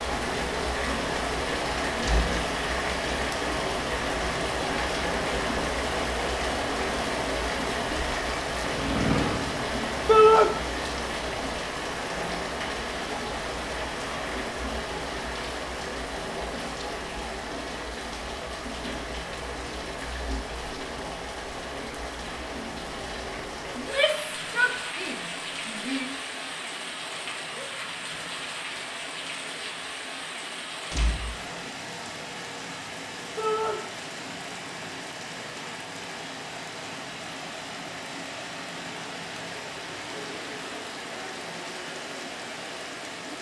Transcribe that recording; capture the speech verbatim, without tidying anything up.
(no speech)